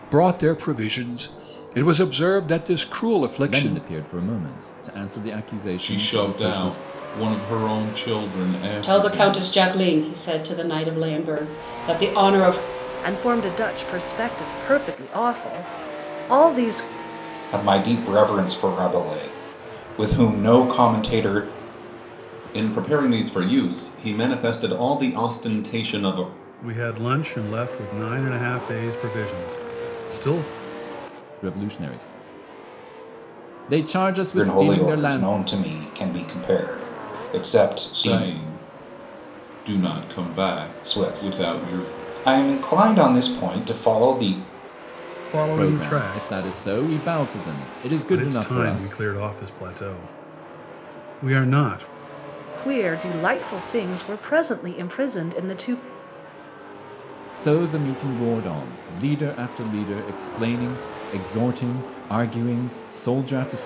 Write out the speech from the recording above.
brought their provisions, it was observed that this cruel affliction appeared for a moment to answer the accusation. She shoved out one of her own children. Tell the Countess Jacqueline, he said to the Knight of Leyenburg, that the honor of... And formed a Dutch perspective perfectly awful. All these... And my deep reverence for Rabelais, with whom no commentator... In preparing these for use, he manifested all the ostentation of a... We had lunch and left with 9.5 days' provisions. Still... Revolutionaries. They charge us with stealing their land. Known to me can be compared, except saying, do not come back Swift without your... I am inclined on this point to follow the following track. If that is so, we bow to them. It is good enough for us. It's time we cleared off this plateau. We are not. Queer, delightful things were presently imprisoned in the two... So the meeting roared on, leader after leader explaining, exhorting, arguing, soldier after